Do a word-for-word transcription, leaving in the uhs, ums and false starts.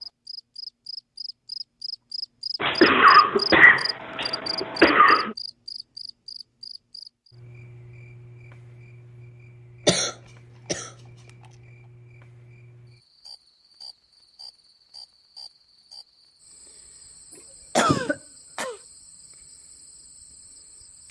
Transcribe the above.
(no speech)